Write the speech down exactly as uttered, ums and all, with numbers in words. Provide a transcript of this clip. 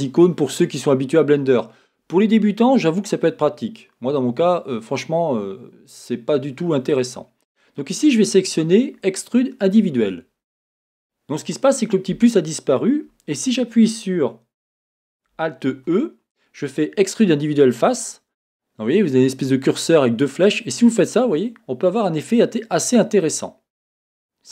icônes pour ceux qui sont habitués à Blender. Pour les débutants, j'avoue que ça peut être pratique. Moi, dans mon cas, euh, franchement, euh, c'est pas du tout intéressant. Donc ici, je vais sélectionner Extrude individuel. Donc ce qui se passe, c'est que le petit plus a disparu. Et si j'appuie sur Alt E, je fais Extrude individuel face. Donc, vous voyez, vous avez une espèce de curseur avec deux flèches. Et si vous faites ça, vous voyez, on peut avoir un effet assez intéressant.